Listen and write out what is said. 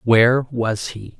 Where was he?